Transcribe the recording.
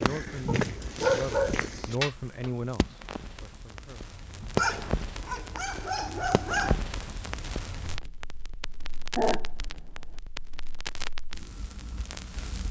nor from me, brother, nor from anyone else, but from her.